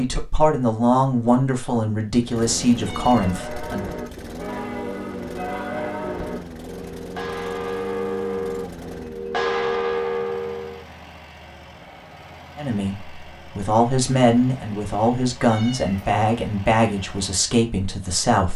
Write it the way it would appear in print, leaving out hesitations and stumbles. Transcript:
He took part in the long, wonderful, and ridiculous siege of Corinth. Enemy, with all his men and with all his guns and baggage, was escaping to the south.